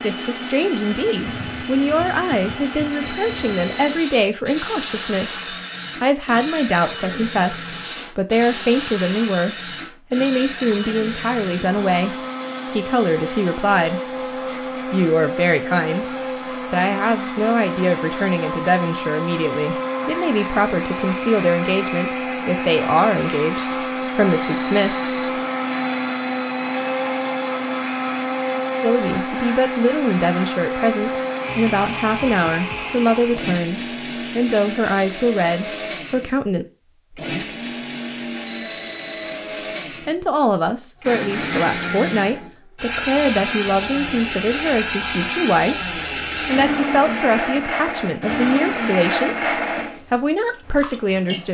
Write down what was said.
This is strange indeed, when your eyes have been reproaching them every day for incautiousness. I have had my doubts, I confess, but they are fainter than they were, and they may soon be entirely done away." He colored as he replied, "You are very kind, but I have no idea of returning into Devonshire immediately. It may be proper to conceal their engagement, if they are engaged, from Mrs. Smith. Willoughby to be but little in Devonshire at present. In about half an hour her mother returned, and though her eyes were red, her countenance, and to all of us, for at least the last fortnight, declared that he loved and considered her as his future wife, and that he felt for us the attachment of the nearest relation. Have we not perfectly understood